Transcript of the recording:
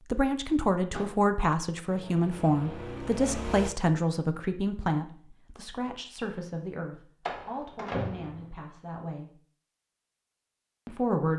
The branch contorted to afford passage for a human form, the displaced tendrils of a creeping plant, the scratched surface of the earth, all told that a man had passed that way. Forward,